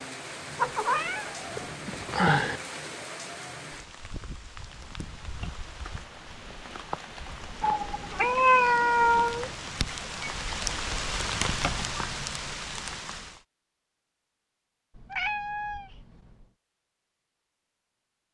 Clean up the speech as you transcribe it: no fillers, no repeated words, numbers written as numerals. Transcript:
(no speech)